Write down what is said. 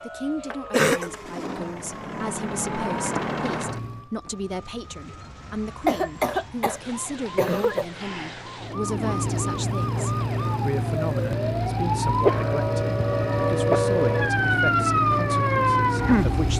The king did not open his private calls, as he was supposed, at least, not to be their patron, and the queen, who was considerably older than Henry, was averse to such things. The queer phenomenon has been somewhat neglected, because we saw in it effects and consequences of which